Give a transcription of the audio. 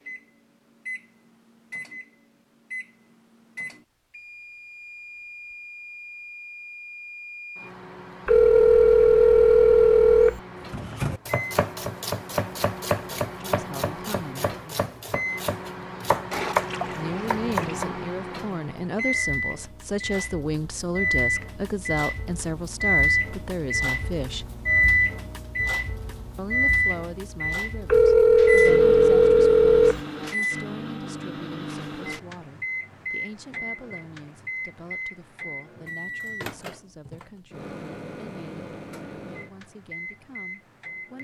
Other symbols, such as the winged solar disk, a gazelle, and several stars, but there is no fish. Controlling the flow of these mighty rivers, preventing disastrous floods, and storing and distributing surplus water, the ancient Babylonians developed to the full the natural resources of their country, and made it what it will once again become